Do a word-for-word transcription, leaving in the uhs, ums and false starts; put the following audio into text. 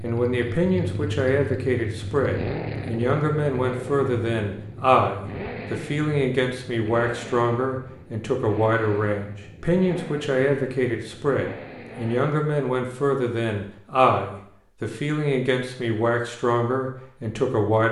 And when the opinions which I advocated spread, and younger men went further than I, the feeling against me waxed stronger and took a wider range. Opinions which I advocated spread, and younger men went further than I, the feeling against me waxed stronger and took a wider